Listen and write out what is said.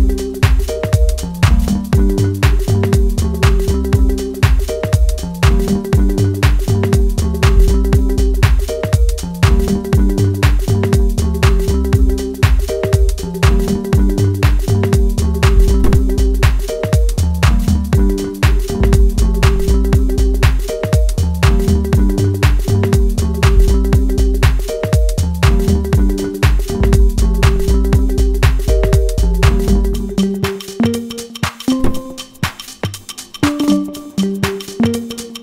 (no speech)